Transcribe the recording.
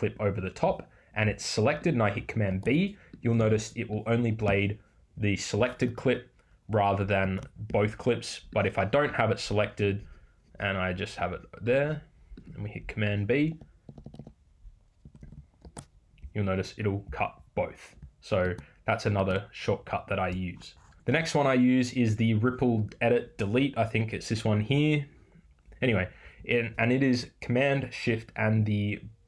flip over the top and it's selected and I hit Command B, you'll notice it will only blade the selected clip rather than both clips. But if I don't have it selected and I just have it there and we hit Command B, you'll notice it'll cut both. So that's another shortcut that I use. The next one I use is the Ripple Edit Delete. I think it's this one here. Anyway, and it is Command Shift and the